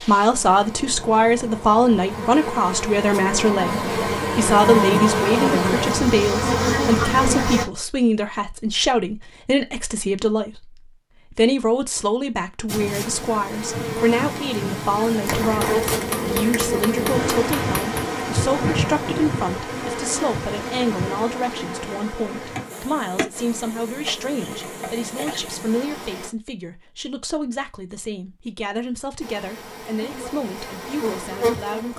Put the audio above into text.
Myles saw the 2 squires of the fallen knight run across to where their master lay. He saw the ladies waving their kerchiefs and veils, and the castle people swinging their hats and shouting in an ecstasy of delight. Then he rode slowly back to where the squires were now aiding the fallen knight to ride. The huge cylindrical tilting helm was so constructed in front as to slope at an angle in all directions to one point. To Myles it seemed somehow very strange that his lordship's familiar face and figure should look so exactly the same. He gathered himself together, and the next moment a bugle sounded loud and clear.